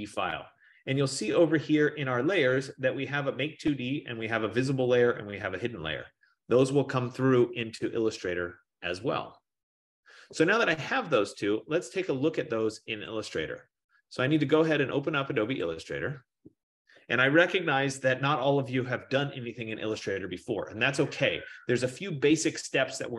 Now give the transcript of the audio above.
file. And you'll see over here in our layers that we have a Make 2D and we have a visible layer and we have a hidden layer. Those will come through into Illustrator as well. So now that I have those two, let's take a look at those in Illustrator. So I need to go ahead and open up Adobe Illustrator. And I recognize that not all of you have done anything in Illustrator before, and that's okay. There's a few basic steps that we're